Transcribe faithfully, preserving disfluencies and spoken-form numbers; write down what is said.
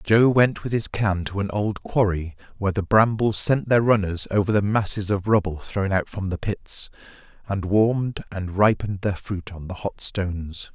Joe went with his can to an old quarry where the brambles sent their runners over the masses of rubble thrown out from the pits, and warmed and ripened their fruit on the hot stones.